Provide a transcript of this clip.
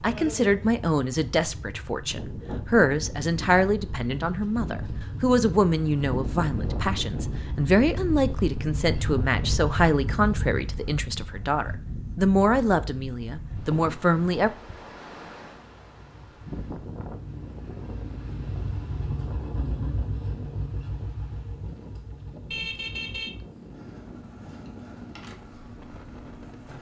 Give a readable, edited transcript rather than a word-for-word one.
I considered my own as a desperate fortune, hers as entirely dependent on her mother, who was a woman you know of violent passions, and very unlikely to consent to a match so highly contrary to the interest of her daughter. The more I loved Amelia, the more firmly